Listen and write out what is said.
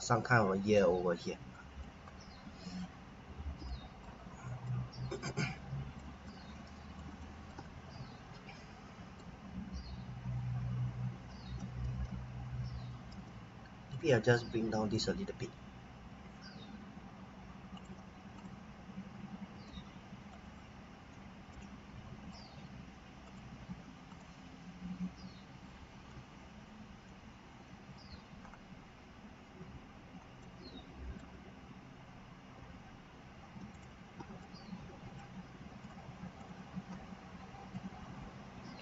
some kind of a year over here. Maybe I'll just bring down this a little bit.